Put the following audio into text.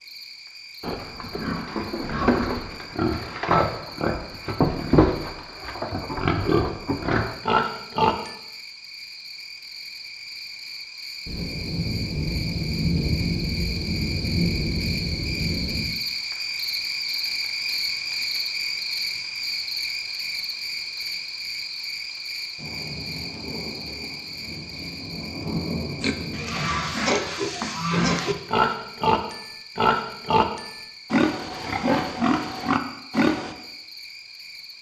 (no speech)